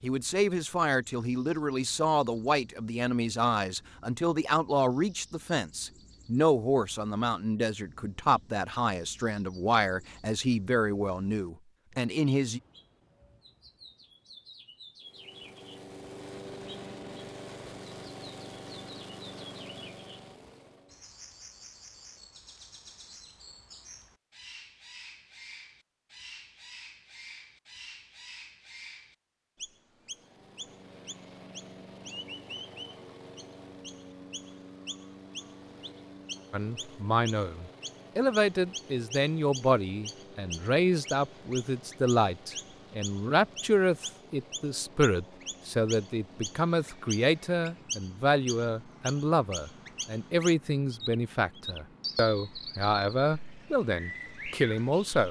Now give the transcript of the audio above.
He would save his fire till he literally saw the white of the enemy's eyes, until the outlaw reached the fence. No horse on the mountain desert could top that highest strand of wire, as he very well knew. And in his Mino. Elevated is then your body, and raised up with its delight, enraptureth it the spirit, so that it becometh creator, and valuer, and lover, and everything's benefactor. So, however, well then, kill him also.